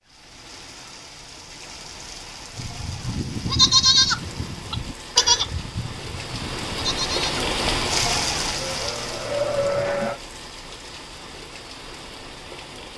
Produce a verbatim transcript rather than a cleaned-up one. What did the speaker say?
(no speech)